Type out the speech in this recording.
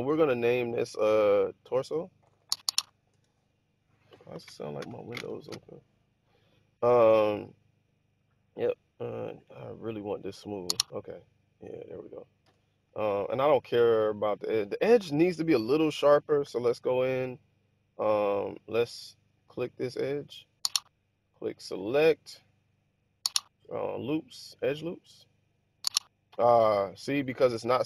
We're gonna name this torso. Why does it sound like my window is open? Yep. I really want this smooth. Okay. Yeah, there we go. And I don't care about the edge. The edge needs to be a little sharper. So let's go in. Let's click this edge. Click select. Loops, edge loops. See, because it's not